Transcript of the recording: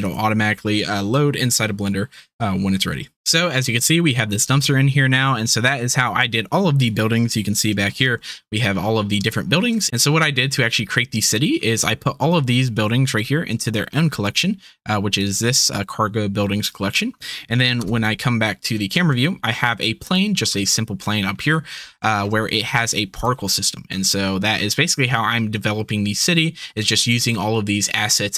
it'll automatically load inside of Blender when it's ready. So as you can see, we have this dumpster in here now. And so that is how I did all of the buildings. You can see back here, we have all of the different buildings. And so what I did to actually create the city is I put all of these buildings right here into their own collection, which is this cargo buildings collection. And then when I come back to the camera view, I have a plane, just a simple plane up here where it has a particle system. And so that is basically how I'm developing the city, is just using all of these assets